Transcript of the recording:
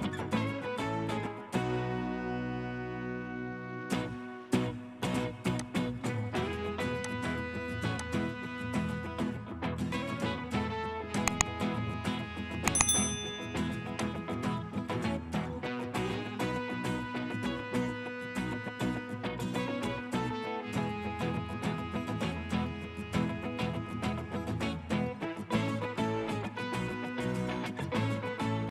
(no speech)